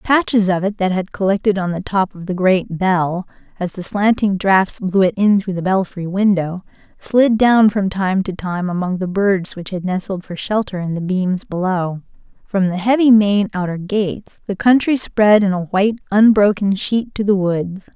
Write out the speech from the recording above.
Patches of it that had collected on the top of the great bell, as the slanting drafts blew it in through the belfry window, slid down from time to time among the birds which had nestled for shelter in the beams below. From the heavy main outer gates, the country spread in a white, unbroken sheet to the woods.